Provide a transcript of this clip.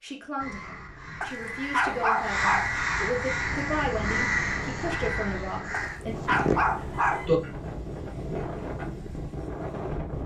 She clung to him. She refused to go without him. But with a "Goodbye, Wendy," he pushed her from the rock and